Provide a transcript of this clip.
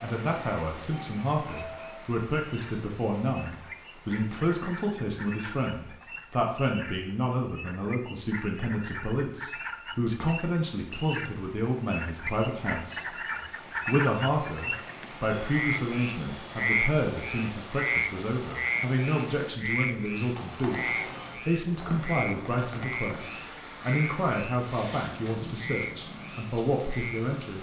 and at that hour Simpson Harker, who had breakfasted before 9, was in close consultation with his friend, that friend being none other than the local superintendent of police, who was confidentially closeted with the old man in his private house. Whither Harker, by previous arrangement, had repaired as soon as his breakfast was over, having no objection to earning the resulting foods, hastened to comply with Bryce's request, and inquired how far back he wanted to search, and for what particular entry.